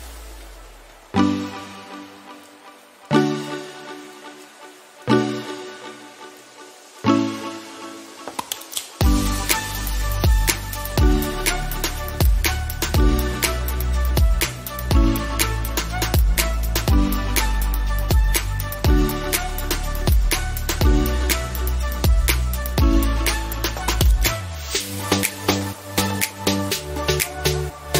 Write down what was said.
(no speech)